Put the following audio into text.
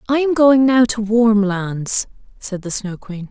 "I am going now to warm lands," said the Snow Queen.